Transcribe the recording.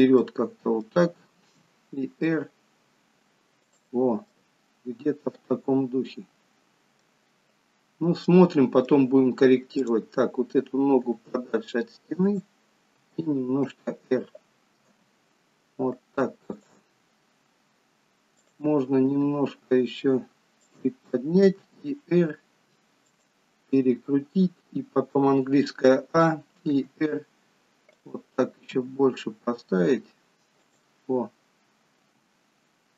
Вперед как-то вот так. И R. О, где-то в таком духе. Ну, смотрим, потом будем корректировать. Так, вот эту ногу подальше от стены. И немножко R. Вот так вот. Можно немножко еще приподнять и R перекрутить. И потом английское А и R. Вот так еще больше поставить. О.